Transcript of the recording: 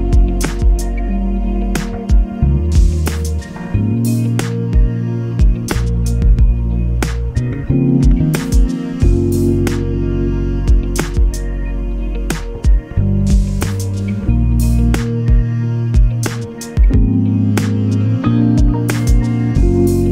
(no speech)